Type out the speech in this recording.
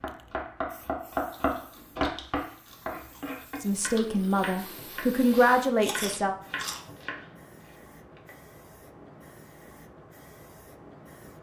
It's a mistaken mother who congratulates herself.